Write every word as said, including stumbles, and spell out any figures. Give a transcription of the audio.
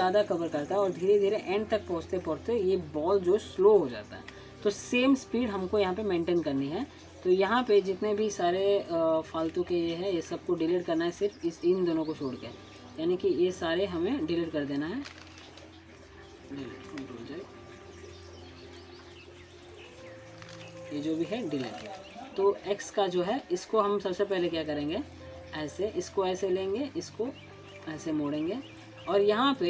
ज़्यादा कवर करता है और धीरे धीरे एंड तक पहुँचते पहुँचते ये बॉल जो स्लो हो जाता है। तो सेम स्पीड हमको यहाँ पे मेंटेन करनी है। तो यहाँ पे जितने भी सारे फालतू के ये है ये सबको डिलीट करना है, सिर्फ इस इन दोनों को छोड़ के, यानी कि ये सारे हमें डिलीट कर देना है। कंट्रोल जेड, ये जो भी है डिलीट। तो एक्स का जो है इसको हम सबसे पहले क्या करेंगे, ऐसे इसको ऐसे लेंगे, इसको ऐसे मोड़ेंगे और यहाँ पे